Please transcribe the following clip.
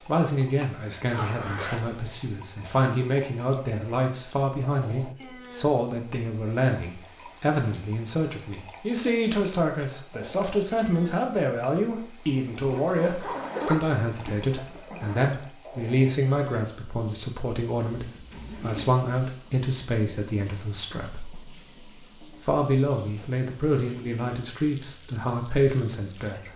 Rising again, I scanned the heavens for my pursuers, and finding making out their lights far behind me, saw that they were landing, evidently in search of me. You see, Toast-Tarkers, the softer sentiments have their value, even to a warrior. And I hesitated, and then, releasing my grasp upon the supporting ornament, I swung out into space at the end of the strap. Far below me lay the brilliantly lighted streets, the hard pavements and the